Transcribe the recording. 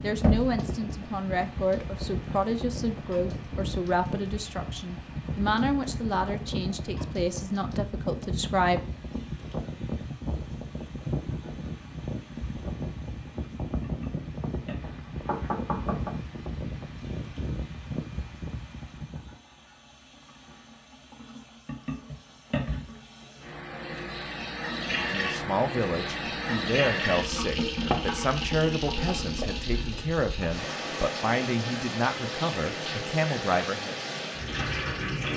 there is no instance upon record of so prodigious a growth or so rapid a destruction. The manner in which the latter change takes place is not difficult to describe. Small village, Hubert fell sick, that some charitable peasants had taken care of him, but finding he did not recover, the camel driver